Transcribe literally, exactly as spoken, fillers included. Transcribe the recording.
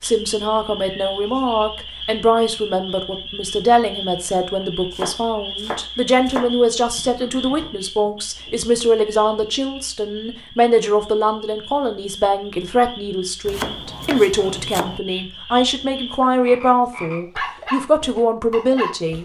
Simpson Harker made no remark, and Bryce remembered what Mister Dellingham had said when the book was found. "The gentleman who has just stepped into the witness box is Mister Alexander Chilston, manager of the London and Colonies Bank in Threadneedle Street," retorted Campany. "I should make inquiry at Garthorpe. You've got to go on probability."